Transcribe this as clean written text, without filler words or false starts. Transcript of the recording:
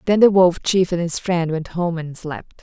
Then the wolf chief and his friend went home and slept.